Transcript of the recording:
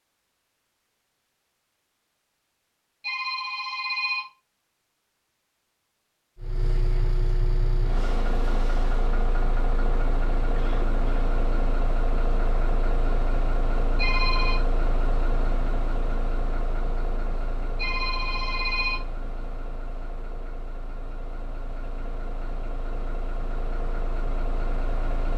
(no speech)